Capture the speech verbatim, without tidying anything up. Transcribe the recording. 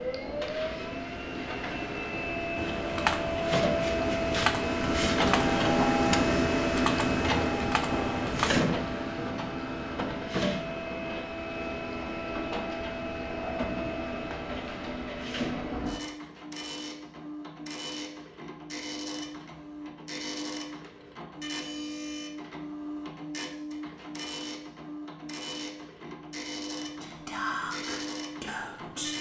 (no speech)